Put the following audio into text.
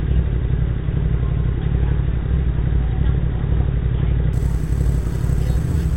(no speech)